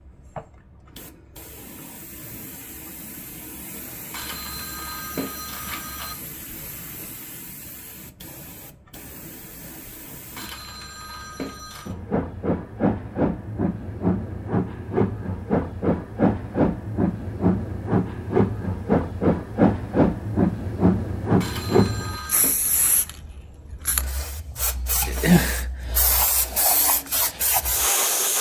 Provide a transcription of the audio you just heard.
(no speech)